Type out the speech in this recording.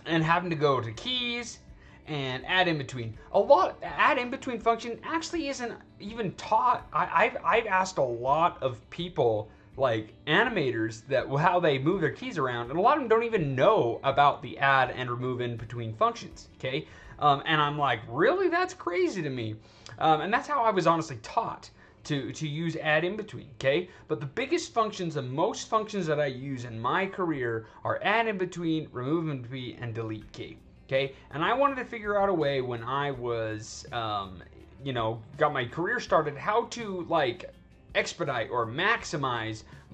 and having to go to keys and add in between. Add in between function actually isn't even taught. I've asked a lot of people, like animators, that how they move their keys around, and a lot of them don't even know about the add and remove in between functions, okay? And I'm like, really? That's crazy to me. And that's how I was honestly taught to use add in between, okay? But the biggest functions and most functions that I use in my career are add in between, remove in between, and delete key, okay? And I wanted to figure out a way when I was, you know, got my career started, how to like expedite or maximize